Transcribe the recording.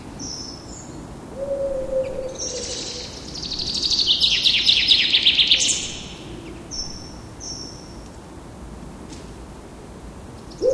(no speech)